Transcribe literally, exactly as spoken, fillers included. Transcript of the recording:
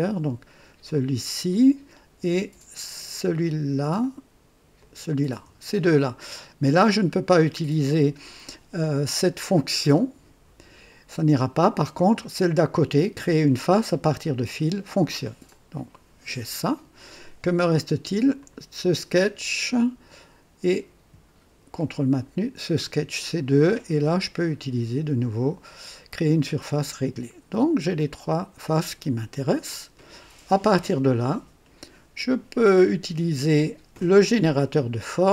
Donc celui-ci et celui-là, celui-là, ces deux-là. Mais là, je ne peux pas utiliser euh, cette fonction. Ça n'ira pas. Par contre, celle d'à côté, créer une face à partir de fil, fonctionne. Donc, j'ai ça. Que me reste-t-il? Ce sketch et contrôle maintenu, ce sketch C deux. Et là, je peux utiliser de nouveau, créer une surface réglée. Donc, j'ai les trois faces qui m'intéressent. À partir de là, je peux utiliser le générateur de forme.